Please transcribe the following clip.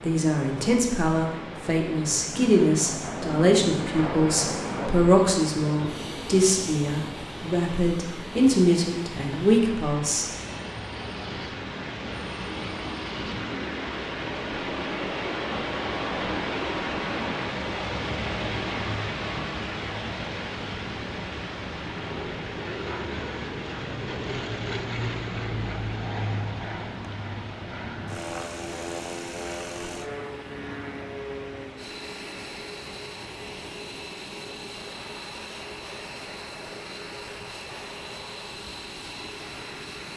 These are intense pallor, faintness, giddiness, dilation of pupils, paroxysmal, dyspnea, rapid, intermittent and weak pulse.